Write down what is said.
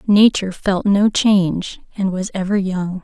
Nature felt no change and was ever young.